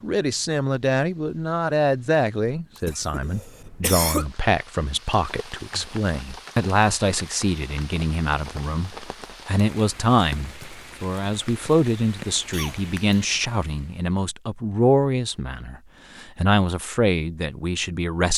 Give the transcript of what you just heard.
"Pretty similar, Daddy, but not exactly," said Simon, drawing a pack from his pocket to explain. At last I succeeded in getting him out of the room, and it was time, for as we floated into the street he began shouting in a most uproarious manner, and I was afraid that we should be arrested